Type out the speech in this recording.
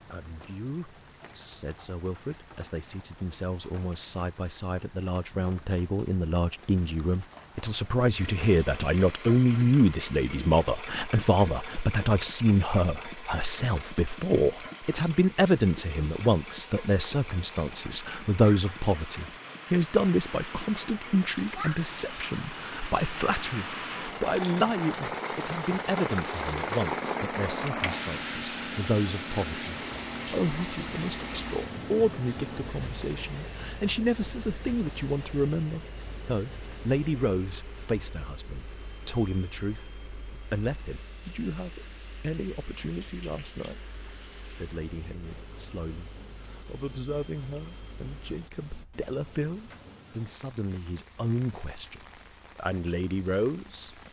"And you?" said Sir Wilfrid, as they seated themselves almost side by side at the large round table in the large dingy room. "It'll surprise you to hear that I not only knew this lady's mother and father, but that I've seen her herself before." It had been evident to him at once that their circumstances were those of poverty. "He has done this by constant intrigue and deception, by flattery, by lying." It had been evident to him at once that their circumstances were those of poverty. "Oh, it is the most extraordinary gift of conversation, and she never says a thing that you want to remember." No, Lady Rose faced her husband, told him the truth, and left him. "Did you have any opportunity last night," said Lady Henry, slowly, "of observing her and Jacob Delafield?" Then suddenly his own question, "And Lady Rose?"